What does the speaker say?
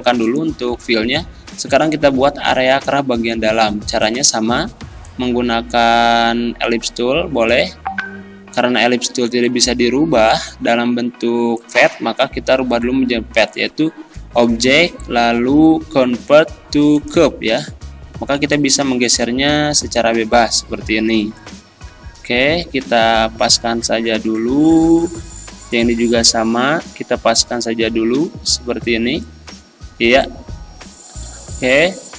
Kan dulu untuk fillnya. Sekarang kita buat area kerah bagian dalam. Caranya sama, menggunakan ellipse tool boleh. Karena ellipse tool tidak bisa dirubah dalam bentuk path, maka kita rubah dulu menjadi path, yaitu objek lalu convert to curve ya. Maka kita bisa menggesernya secara bebas seperti ini. Oke, kita paskan saja dulu. Yang ini juga sama, kita paskan saja dulu seperti ini. Iya. Oke,